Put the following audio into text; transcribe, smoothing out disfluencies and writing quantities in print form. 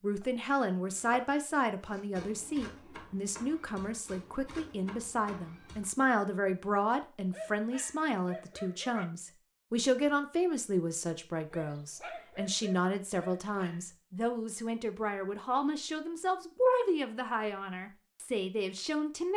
Ruth and Helen were side by side upon the other seat, and this newcomer slid quickly in beside them and smiled a very broad and friendly smile at the two chums. "We shall get on famously with such bright girls," and she nodded several times. "Those who enter Briarwood Hall must show themselves worthy of the high honor. Say they have shown tenacity